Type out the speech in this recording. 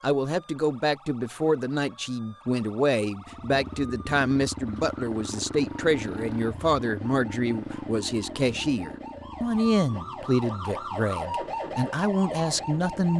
I will have to go back to before the night she went away, back to the time Mr. Butler was the state treasurer and your father, Marjorie, was his cashier. Come on in, pleaded Greg, and I won't ask nothing